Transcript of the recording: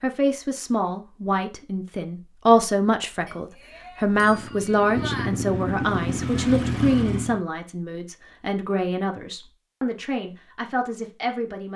Her face was small, white and thin, also much freckled. Her mouth was large, and so were her eyes, which looked green in some lights and moods, and grey in others. On the train, I felt as if everybody